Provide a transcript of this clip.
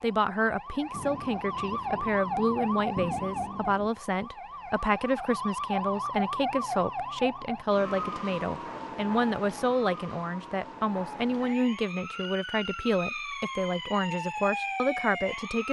They bought her a pink silk handkerchief, a pair of blue and white vases, a bottle of scent, a packet of Christmas candles, and a cake of soap, shaped and colored like a tomato, and one that was so like an orange that almost anyone you had given it to would have tried to peel it, if they liked oranges, of course. On the carpet to take